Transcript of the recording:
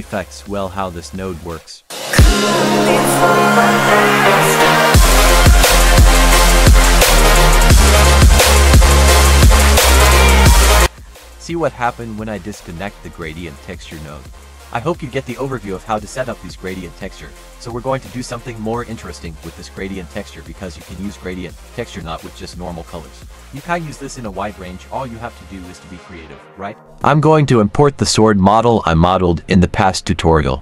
effects well how this node works. See what happened when I disconnect the gradient texture node. I hope you get the overview of how to set up this gradient texture. So we're going to do something more interesting with this gradient texture, because you can use gradient texture not with just normal colors. You can use this in a wide range. All you have to do is to be creative, right? I'm going to import the sword model I modeled in the past tutorial.